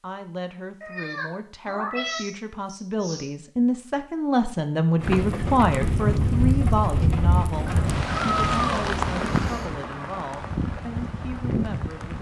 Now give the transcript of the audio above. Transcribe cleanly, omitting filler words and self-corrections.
I led her through more terrible future possibilities in the second lesson than would be required for a 3-volume novel. He did not always know the trouble it involved, and he remembered